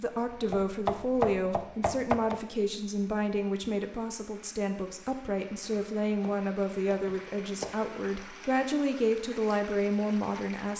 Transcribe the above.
the octavo for the folio, and certain modifications in binding which made it possible to stand books upright instead of laying one above the other with edges outward, gradually gave to the library a more modern aspect.